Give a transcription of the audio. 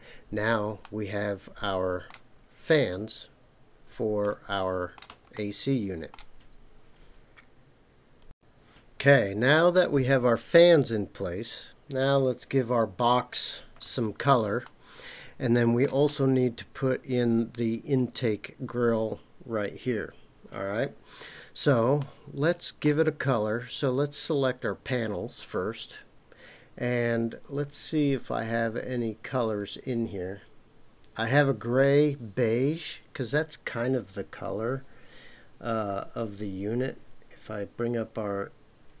Now we have our fans for our AC unit. Okay, now that we have our fans in place, now let's give our box some color. And then we also need to put in the intake grill right here. Alright, so let's give it a color. So let's select our panels first. And let's see if I have any colors in here. I have a gray beige because that's kind of the color of the unit. If I bring up our